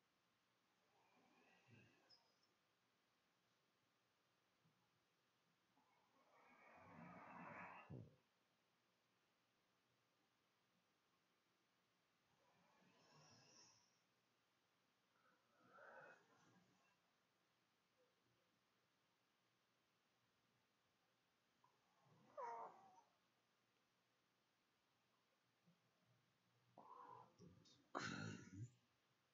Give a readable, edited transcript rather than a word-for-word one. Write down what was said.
(no speech)